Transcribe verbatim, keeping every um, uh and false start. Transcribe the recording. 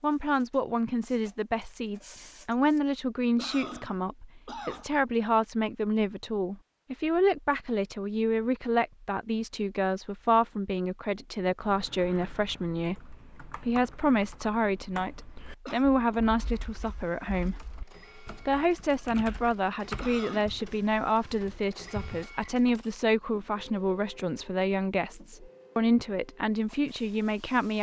One plants what one considers the best seeds, and when the little green shoots come up, it's terribly hard to make them live at all. If you will look back a little, you will recollect that these two girls were far from being a credit to their class during their freshman year. He has promised to hurry tonight. Then we will have a nice little supper at home. Their hostess and her brother had agreed that there should be no after the theatre suppers at any of the so-called fashionable restaurants for their young guests. Gone into it, and in future you may count me